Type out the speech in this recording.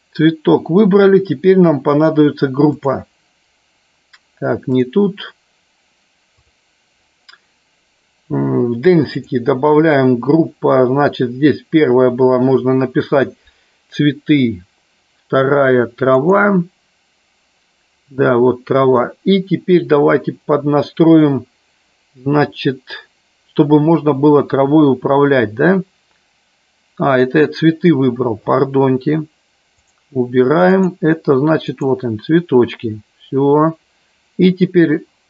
Цветок выбрали, теперь нам понадобится группа. Так, не тут. В Density добавляем группа, значит здесь первая была, можно написать цветы, вторая трава. Да, вот трава. И теперь давайте поднастроим, значит, чтобы можно было травой управлять, да? Это я цветы выбрал, пардоньте. Убираем, это значит вот он, цветочки. Все. И теперь